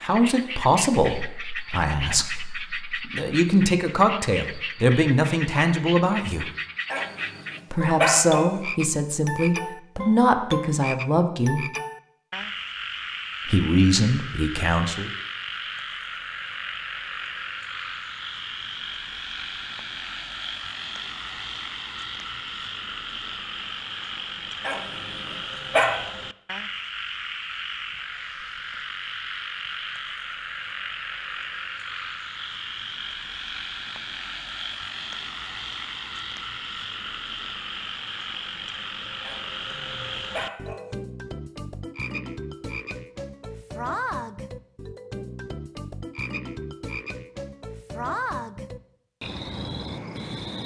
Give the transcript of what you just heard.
"How is it possible?" I ask. "You can take a cocktail, there being nothing tangible about you." "Perhaps so," he said simply, "but not because I have loved you." He reasoned, he counseled. Frog. Frog.